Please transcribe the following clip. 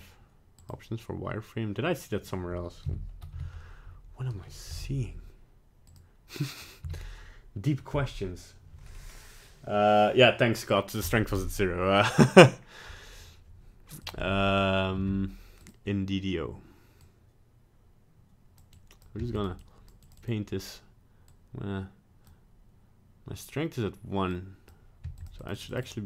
Options for wireframe. Did I see that somewhere else? What am I seeing? Deep questions. Yeah, thanks, Scott. The strength was at 0. In DDO. We're just gonna paint this. My strength is at 1, so I should actually